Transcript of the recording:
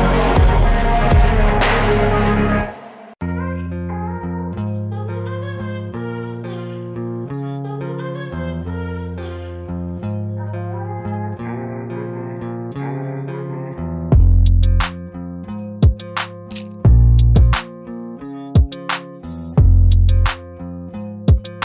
(no speech)